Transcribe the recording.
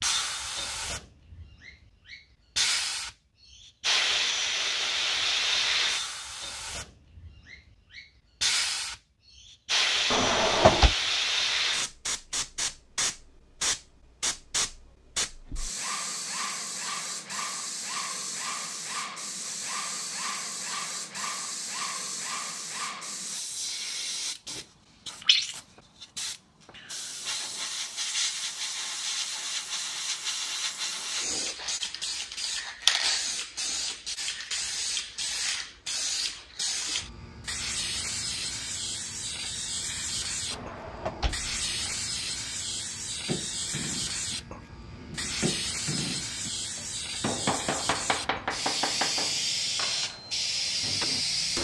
(no speech)